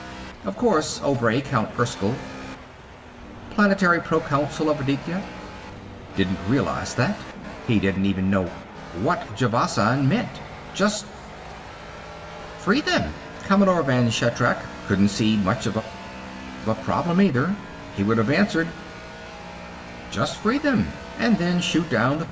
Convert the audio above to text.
Of course, Obray, Count Erskine, Planetary Proconsul of Aditya, didn't realize that. He didn't even know what Javasan meant. Just free them. Commodore Van Shatrak couldn't see much of a problem either. He would have answered, just free them, and then shoot down the